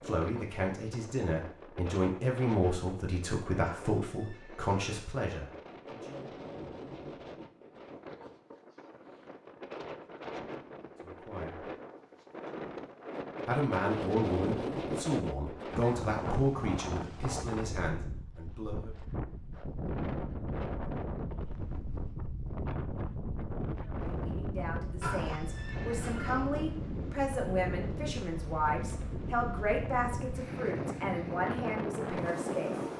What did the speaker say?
Slowly the Count ate his dinner, enjoying every morsel that he took with that thoughtful, conscious pleasure. Had a man or a woman, someone, gone to that poor creature with a pistol in his hand and blown her. Leading down to the sands were some comely peasant women, fishermen's wives, held great baskets of fruit, and in one hand was a pair of scales.